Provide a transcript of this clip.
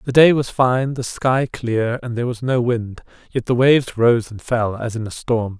The day was fine, the sky clear, and there was no wind, yet the waves rose and fell as in a storm.